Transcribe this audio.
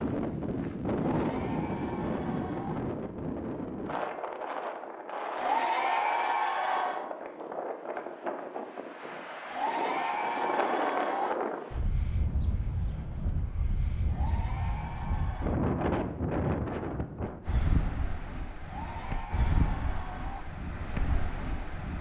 (no speech)